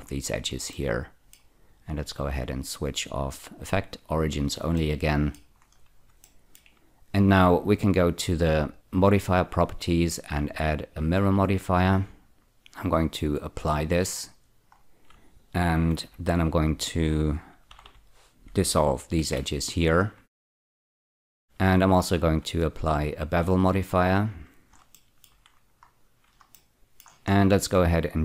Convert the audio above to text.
these edges here. And let's go ahead and switch off effect origins only again. And now we can go to the modifier properties and add a mirror modifier. I'm going to apply this, and then I'm going to dissolve these edges here. And I'm also going to apply a bevel modifier. And let's go ahead and